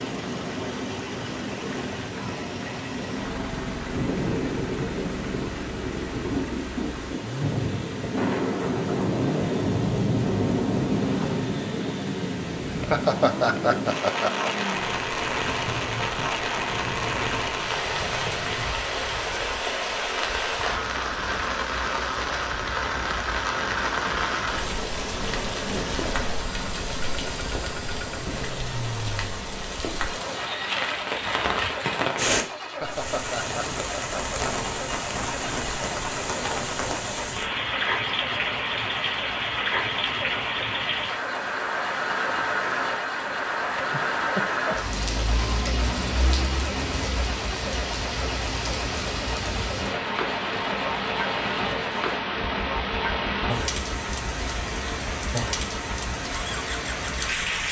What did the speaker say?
(no speech)